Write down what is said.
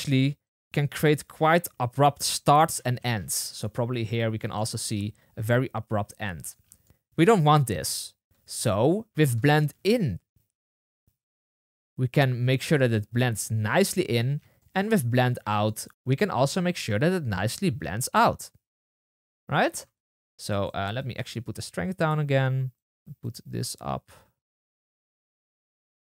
actually can create quite abrupt starts and ends. So probably here we can also see a very abrupt end. We don't want this. So with blend in, we can make sure that it blends nicely in, and with blend out, we can also make sure that it nicely blends out, right? So let me actually put the strength down again, put this up.